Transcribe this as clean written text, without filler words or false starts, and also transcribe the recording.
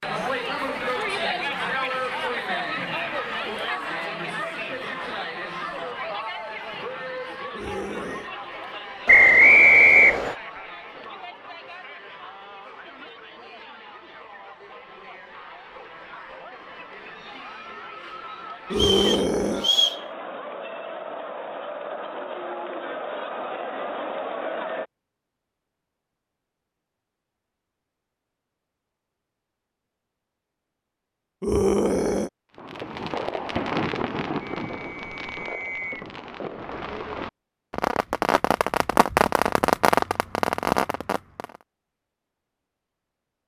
(no speech)